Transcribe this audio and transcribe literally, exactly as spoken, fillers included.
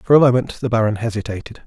For a moment the Baron hesitated.